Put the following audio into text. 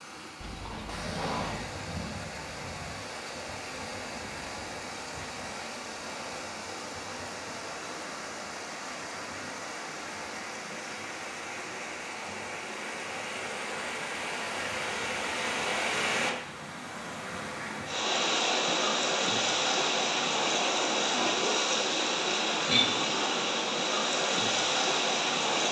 (no speech)